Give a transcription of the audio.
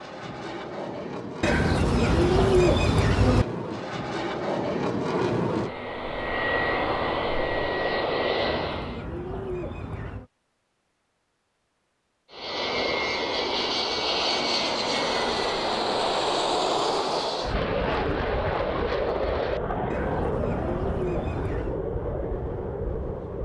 (no speech)